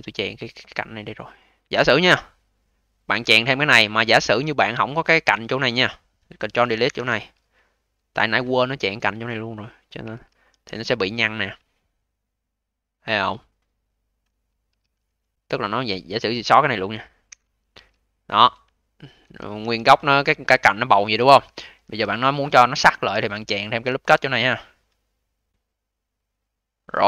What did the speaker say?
tôi chèn cái cạnh này đây rồi. Giả sử nha, bạn chèn thêm cái này mà giả sử như bạn không có cái cạnh chỗ này nha, Ctrl delete chỗ này, tại nãy quên nó chèn cạnh chỗ này luôn rồi, cho nên thì nó sẽ bị nhăn nè, thấy không? Tức là nó vậy, giả sử xóa cái này luôn nha, đó, nguyên góc nó cái cạnh nó bầu gì đúng không? Bây giờ bạn nói muốn cho nó sắc lại thì bạn chèn thêm cái loop cut chỗ này ha.